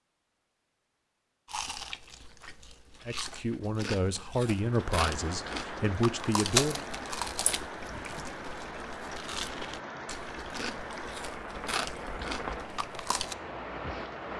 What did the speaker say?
Execute one of those hardy enterprises in which the ability